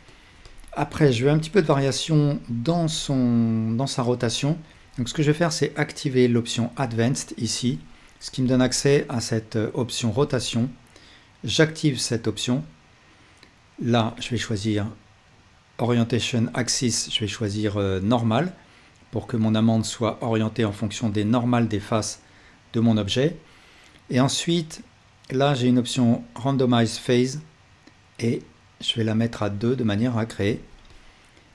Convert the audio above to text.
Après, je veux un petit peu de variation dans sa rotation. Donc ce que je vais faire, c'est activer l'option Advanced ici, ce qui me donne accès à cette option rotation. J'active cette option. Là, je vais choisir Orientation Axis, je vais choisir normal pour que mon amande soit orientée en fonction des normales des faces de mon objet. Et ensuite, là, j'ai une option Randomize Phase et je vais la mettre à 2 de manière à créer